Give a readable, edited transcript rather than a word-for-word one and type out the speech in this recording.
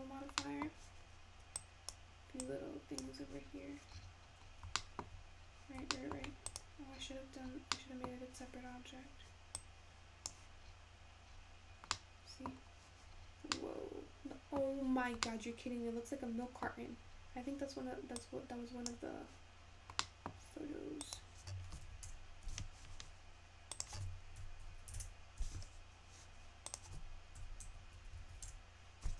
modifier. A few little things over here. Right. Oh, I should have made it a separate object. See? Whoa. Oh my god, you're kidding me. It looks like a milk carton. I think that was one of the photos.